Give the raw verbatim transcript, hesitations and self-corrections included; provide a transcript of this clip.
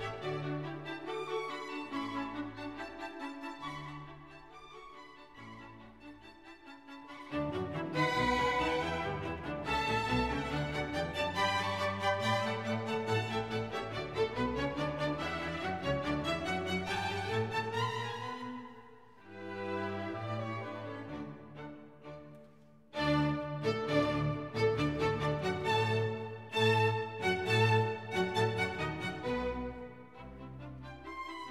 (no speech)